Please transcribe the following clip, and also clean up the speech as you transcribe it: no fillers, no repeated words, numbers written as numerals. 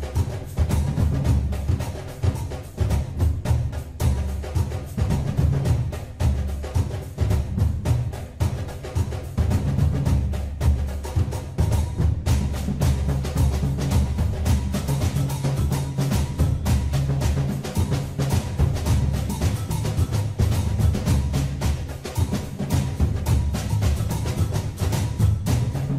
(no speech)